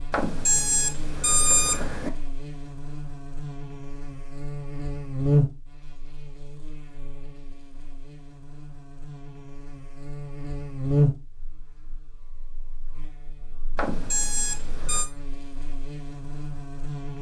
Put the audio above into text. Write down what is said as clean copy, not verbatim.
(no speech)